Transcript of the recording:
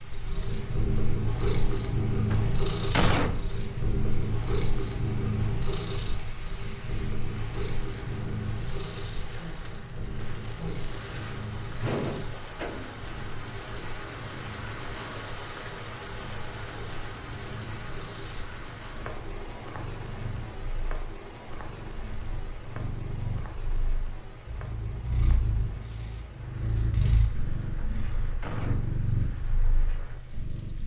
(no speech)